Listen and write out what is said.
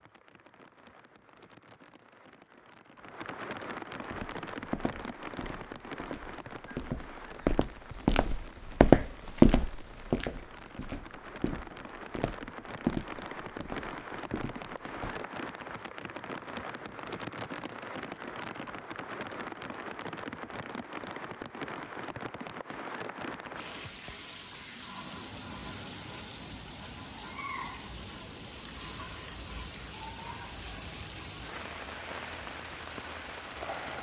(no speech)